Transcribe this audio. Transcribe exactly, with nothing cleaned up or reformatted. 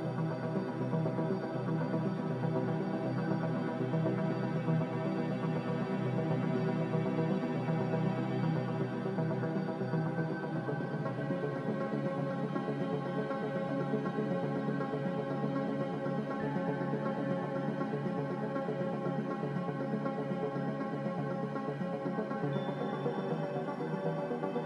(no speech)